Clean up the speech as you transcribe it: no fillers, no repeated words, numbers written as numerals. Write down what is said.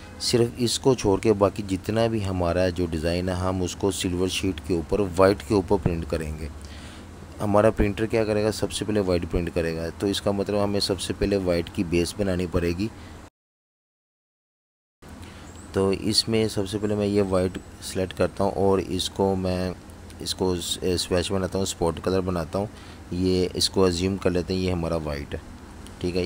सिर्फ इसको छोड़ के बाकी जितना भी हमारा जो डिज़ाइन है हम उसको सिल्वर शीट के ऊपर वाइट के ऊपर प्रिंट करेंगे। हमारा प्रिंटर क्या करेगा, सबसे पहले वाइट प्रिंट करेगा। तो इसका मतलब हमें सबसे पहले वाइट की बेस बनानी पड़ेगी। तो इसमें सबसे पहले मैं ये वाइट सेलेक्ट करता हूँ और इसको स्वेच बनाता हूँ, स्पॉट कलर बनाता हूँ। ये इसको अज्यूम कर लेते हैं ये हमारा वाइट है, ठीक है।